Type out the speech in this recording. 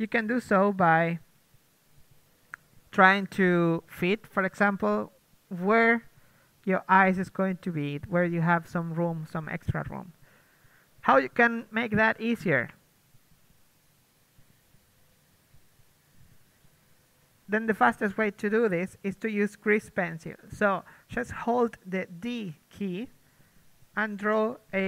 you can do so by trying to fit, for example, where your eyes is going to be, where you have some room, some extra room. How you can make that easier? Then the fastest way to do this is to use grease pencil. So just hold the D key and draw a